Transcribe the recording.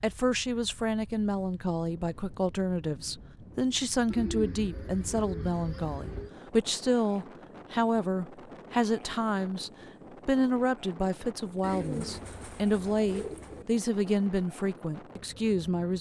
At first she was frantic and melancholy by quick alternatives. Then she sunk into a deep and settled melancholy, which still, however, has at times been interrupted by fits of wildness, and of late these have again been frequent. Excuse my